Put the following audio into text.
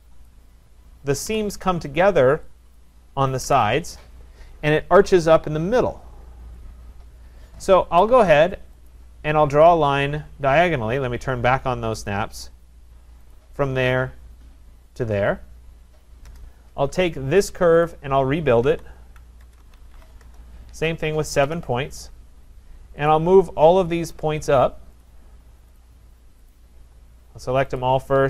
the seams come together on the sides, and it arches up in the middle. So I'll go ahead and I'll draw a line diagonally. Let me turn back on those snaps. From there to there. I'll take this curve and I'll rebuild it. Same thing with 7 points. And I'll move all of these points up. I'll select them all first.